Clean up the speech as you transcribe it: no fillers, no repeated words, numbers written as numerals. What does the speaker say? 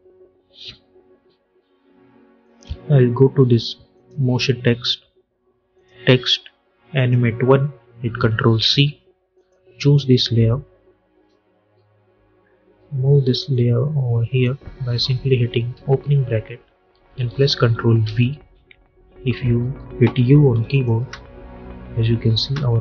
I'll go to this motion text animate 1, hit Ctrl C, choose this layer, move this layer over here by simply hitting opening bracket and press Ctrl V. If you hit U on keyboard, as you can see, our